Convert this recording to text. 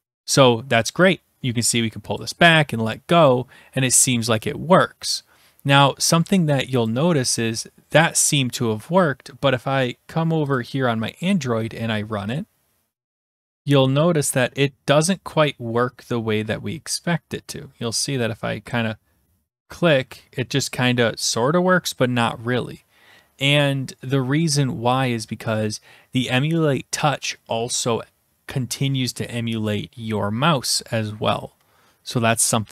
So that's great. You can see we can pull this back and let go, and it seems like it works. Now, something that you'll notice is that seemed to have worked, but if I come over here on my Android and I run it, you'll notice that it doesn't quite work the way that we expect it to. You'll see that if I kind of click, it just kind of sort of works, but not really. And the reason why is because the Emulate Touch also continues to emulate your mouse as well. So that's something